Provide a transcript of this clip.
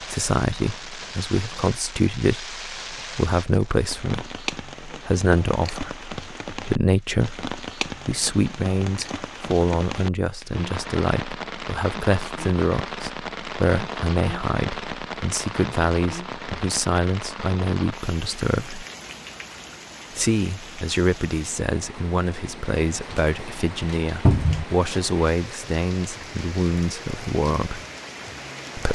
Society, as we have constituted it, will have no place for me, has none to offer. But nature, whose sweet rains fall on unjust and just alike, will have clefts in the rocks, where I may hide, and secret valleys, in whose silence I may weep undisturbed. Sea, as Euripides says in one of his plays about Iphigenia, washes away the stains and the wounds of the world.